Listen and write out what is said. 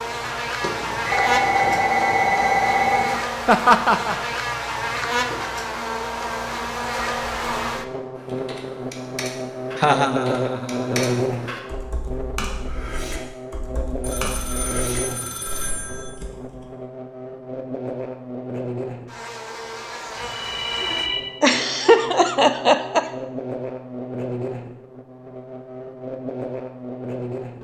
(no speech)